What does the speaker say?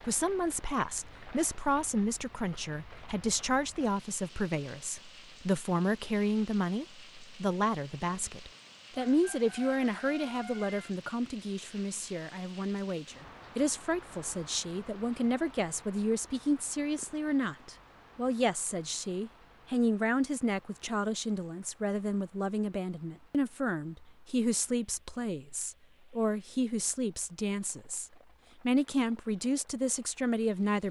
For some months past, Miss Pross and Mr. Cruncher had discharged the office of purveyors, the former carrying the money, the latter the basket. That means that if you are in a hurry to have the letter from the Comte de Guiche for Monsieur, I have won my wager. It is frightful, said she, that one can never guess whether you are speaking seriously or not. Well, yes, said she, hanging round his neck with childish indolence rather than with loving abandonment, and affirmed, he who sleeps plays, or he who sleeps dances. Manicamp, reduced to this extremity of neither